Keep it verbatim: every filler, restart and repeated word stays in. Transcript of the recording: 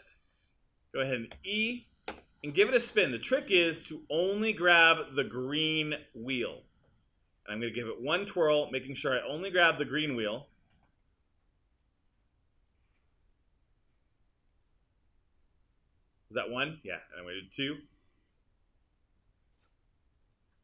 Go ahead and E and give it a spin. The trick is to only grab the green wheel. And I'm going to give it one twirl, making sure I only grab the green wheel. Was that one? Yeah, and I'm going to do two.